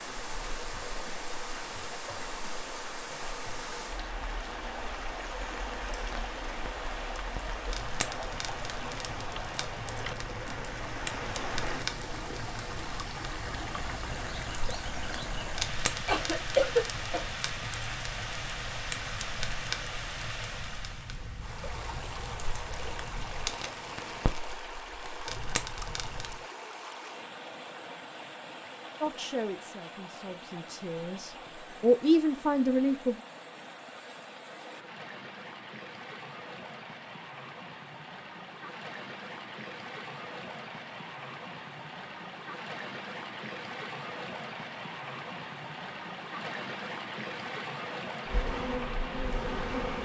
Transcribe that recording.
Not show itself in sobs and tears, or even find the relief of